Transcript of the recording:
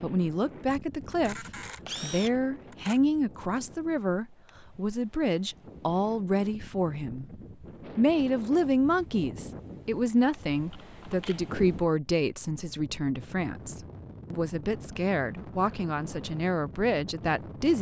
But when he looked back at the cliff, there, hanging across the river, was a bridge all ready for him, made of living monkeys! It was nothing that the decree bore date since his return to France. He was a bit scared, walking on such a narrow bridge at that dizzy